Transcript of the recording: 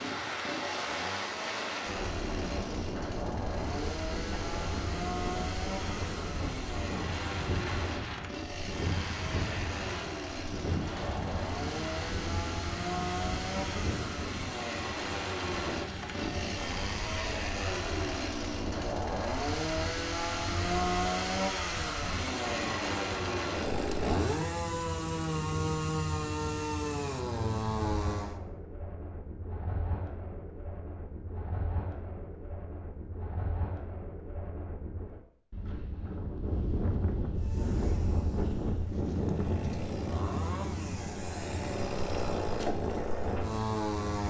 (no speech)